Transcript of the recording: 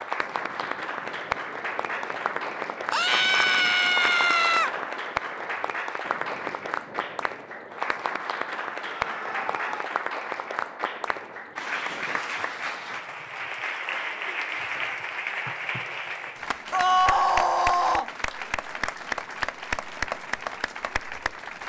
(no speech)